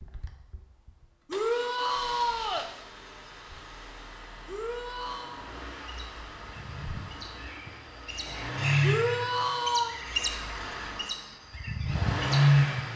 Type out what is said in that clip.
(no speech)